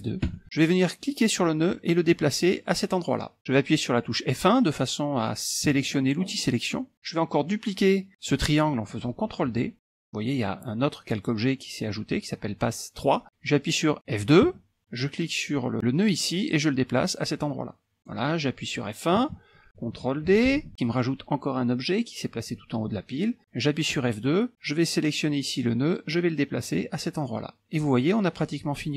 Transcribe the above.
Je vais venir cliquer sur le nœud et le déplacer à cet endroit-là. Je vais appuyer sur la touche F1 de façon à sélectionner l'outil sélection. Je vais encore dupliquer ce triangle en faisant CTRL D. Vous voyez, il y a un autre calque-objet qui s'est ajouté, qui s'appelle Pass 3. J'appuie sur F2, je clique sur le nœud ici et je le déplace à cet endroit-là. Voilà, j'appuie sur F1, CTRL D, qui me rajoute encore un objet qui s'est placé tout en haut de la pile. J'appuie sur F2, je vais sélectionner ici le nœud, je vais le déplacer à cet endroit-là. Et vous voyez, on a pratiquement fini